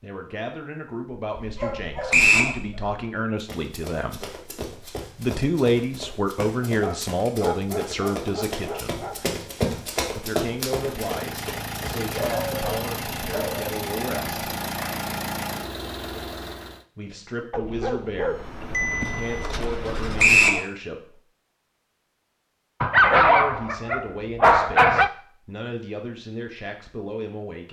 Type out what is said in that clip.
They were gathered in a group about Mr. Jenks, who seemed to be talking earnestly to them. The two ladies were over near the small building that served as a kitchen. But there came no reply, so they got off the tower and get a little rest. We've stripped the Whizzer bare, transport what remains of the airship. He sent it away into space. None of the others in their shacks below him awakened.